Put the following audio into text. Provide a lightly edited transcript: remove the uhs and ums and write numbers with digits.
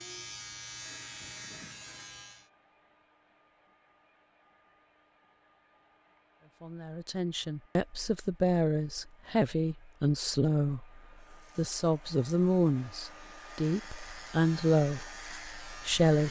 On their attention. Steps of the bearers, heavy and slow, the sobs of the mourners, deep and low. Shelley.